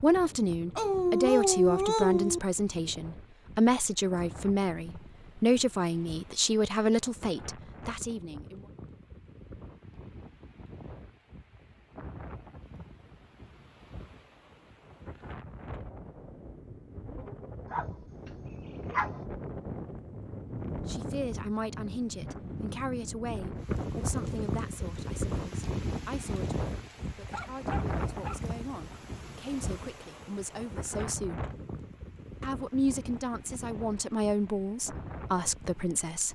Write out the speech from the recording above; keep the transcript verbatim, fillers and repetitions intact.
One afternoon, a day or two after Brandon's presentation, a message arrived from Mary, notifying me that she would have a little fete that evening. In She feared I might unhinge it and carry it away, or something of that sort, I suppose. I saw it all, but could hardly realise what was going on. It came so quickly and was over so soon. "Have what music and dances I want at my own balls?" asked the princess.